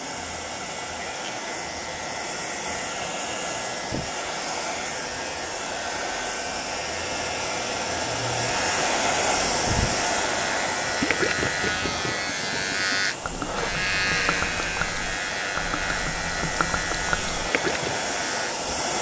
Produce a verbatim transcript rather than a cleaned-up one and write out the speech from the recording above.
(no speech)